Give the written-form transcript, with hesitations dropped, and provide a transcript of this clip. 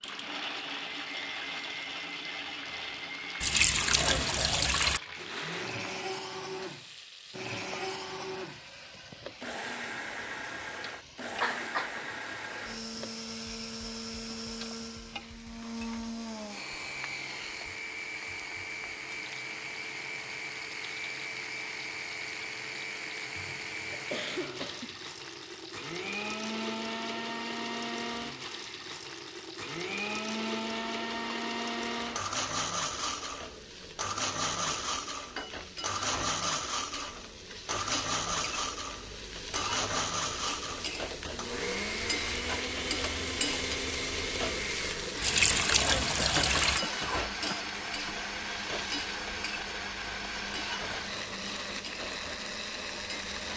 (no speech)